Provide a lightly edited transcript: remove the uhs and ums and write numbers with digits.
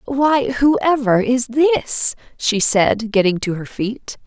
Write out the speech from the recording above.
"Why, whoever is this?" she said, getting to her feet.